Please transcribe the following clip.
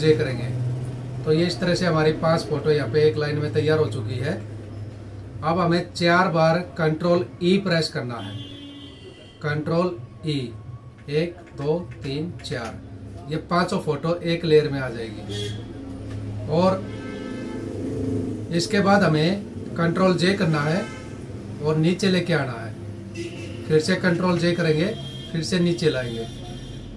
करेंगे। तो ये इस तरह से हमारी 5 फोटो यहाँ पे एक लाइन में तैयार हो चुकी है। अब हमें 4 बार कंट्रोल ई प्रेस करना है। कंट्रोल ई, 1 2 3 4, ये 5 फोटो एक लेयर में आ जाएगी। और इसके बाद हमें कंट्रोल जे करना है और नीचे लेके आना है। फिर से कंट्रोल जे करेंगे, फिर से नीचे लाएंगे।